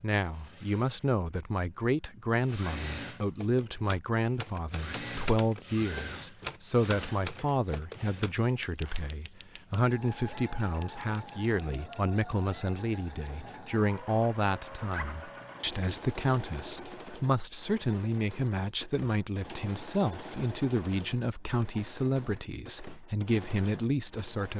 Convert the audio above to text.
Now, you must know that my great-grandmother outlived my grandfather 12 years, so that my father had the jointure to pay, £150 half yearly on Michaelmas and Lady Day during all that time. As the Countess must certainly make a match that might lift himself into the region of county celebrities, and give him at least a sort